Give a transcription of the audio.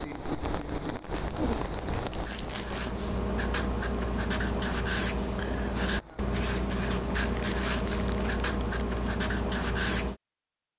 (no speech)